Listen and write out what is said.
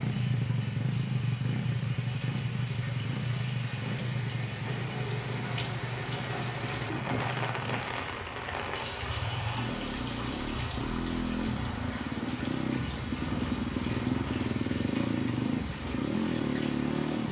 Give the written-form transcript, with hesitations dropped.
(no speech)